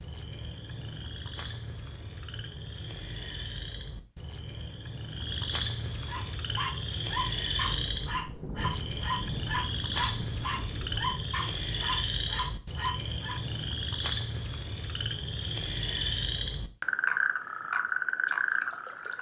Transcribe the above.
(no speech)